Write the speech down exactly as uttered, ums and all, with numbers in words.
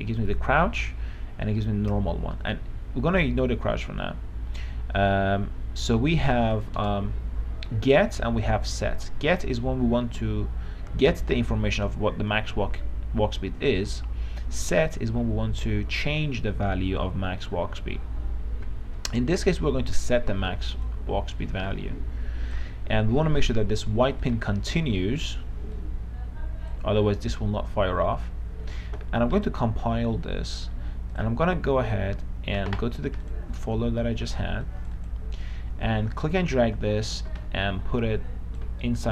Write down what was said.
It gives me the crouch and it gives me the normal one, and we're gonna ignore the crouch for now. Um, so we have um, get and we have set. Get is when we want to get the information of what the max walk walk speed is. Set is when we want to change the value of max walk speed. In this case, we're going to set the max walk speed value, and we want to make sure that this white pin continues, otherwise this will not fire off. And I'm going to compile this, and I'm going to go ahead and go to the folder that I just had and click and drag this and put it inside